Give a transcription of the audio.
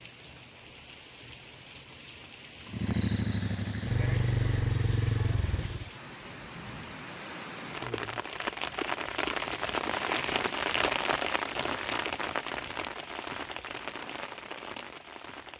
(no speech)